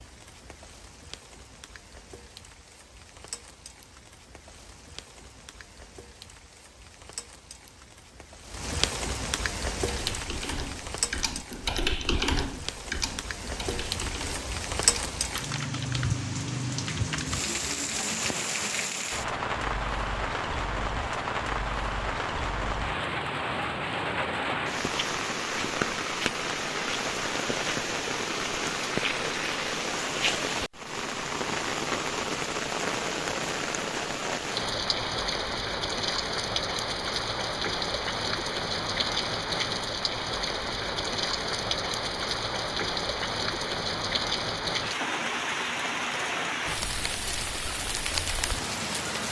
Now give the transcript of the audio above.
(no speech)